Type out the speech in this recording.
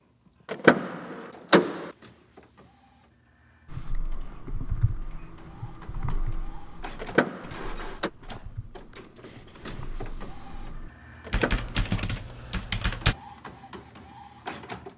(no speech)